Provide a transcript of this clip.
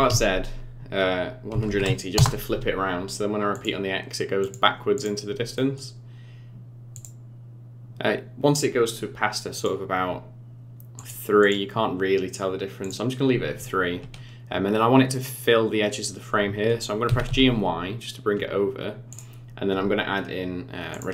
Part Z, 180, just to flip it around, so then when I repeat on the X it goes backwards into the distance. Once it goes to past a sort of about 3, you can't really tell the difference, so I'm just going to leave it at 3. And then I want it to fill the edges of the frame here, so I'm going to press G and Y just to bring it over, and then I'm going to add in